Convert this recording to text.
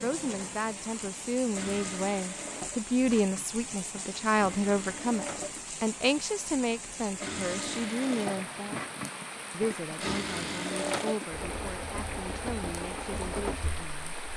Rosamond's bad temper soon gave way. The beauty and the sweetness of the child had overcome it, and anxious to make friends with her, she drew near and said, "Visit at one time over before Captain Tony makes his engagement now.